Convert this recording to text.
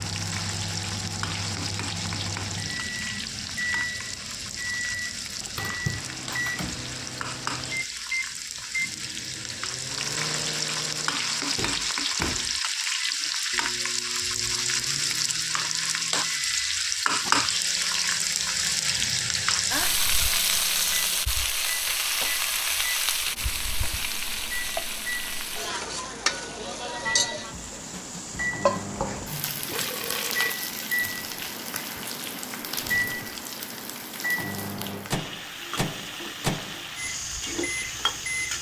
(no speech)